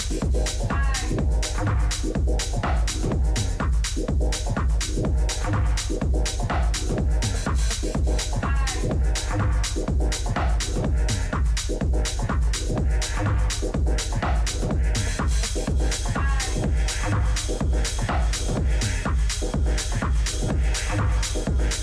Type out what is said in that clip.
(no speech)